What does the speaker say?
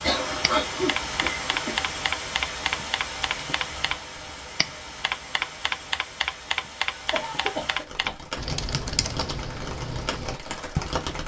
(no speech)